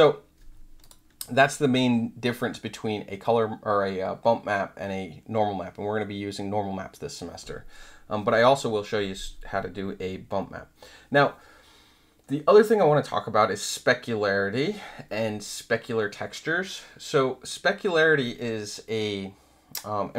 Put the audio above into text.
So that's the main difference between a color or a bump map and a normal map, and we're going to be using normal maps this semester. But I also will show you how to do a bump map. Now, the other thing I want to talk about is specularity and specular textures. So specularity is a, and